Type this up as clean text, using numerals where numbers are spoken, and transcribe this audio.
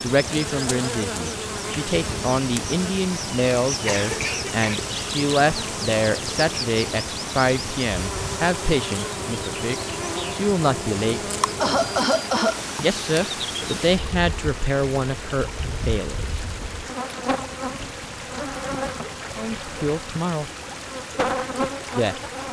directly from Brindisi. She takes on the Indian males there, and she left there Saturday at 5 p.m. Have patience, Mr. Fix. She will not be late. Yes, sir, but they had to repair one of her failures. Till tomorrow. Yeah.